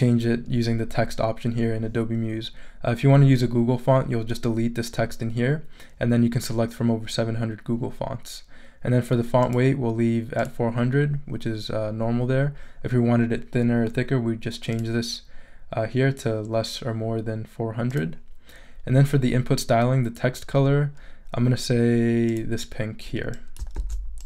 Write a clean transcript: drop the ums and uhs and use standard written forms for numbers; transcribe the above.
change it using the text option here in Adobe Muse. If you want to use a Google font, you'll just delete this text in here, and then you can select from over 700 Google fonts. And then for the font weight, we'll leave at 400, which is normal there. If we wanted it thinner or thicker, we just change this here to less or more than 400. And then for the input styling, the text color, I'm going to say this pink here.